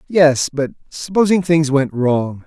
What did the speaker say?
Yes, but supposing things went wrong.